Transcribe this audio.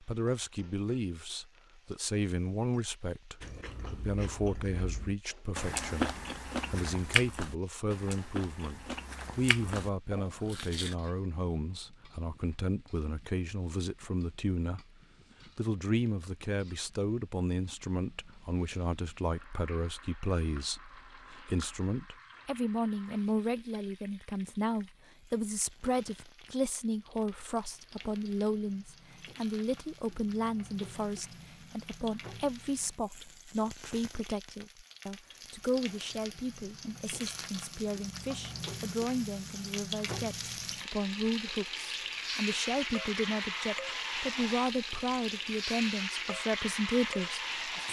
Paderewski believes that save in one respect, the pianoforte has reached perfection and is incapable of further improvement. We who have our pianofortes in our own homes and are content with an occasional visit from the tuner, little dream of the care bestowed upon the instrument on which an artist like Paderewski plays. Instrument? Every morning, and more regularly than it comes now, there was a spread of glistening hoar frost upon the lowlands and the little open lands in the forest, and upon every spot not tree protected, to go with the shell people and assist in spearing fish or drawing them from the river's depths upon rude hooks. And the shell people did not object, but were rather proud of the attendance of representatives